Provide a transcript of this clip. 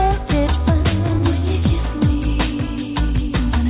(no speech)